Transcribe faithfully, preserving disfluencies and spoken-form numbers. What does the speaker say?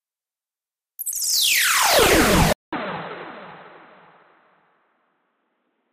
(no speech)